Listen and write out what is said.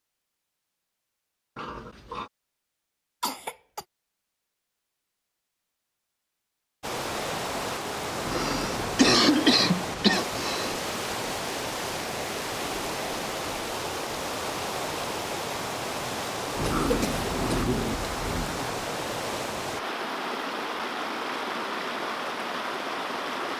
(no speech)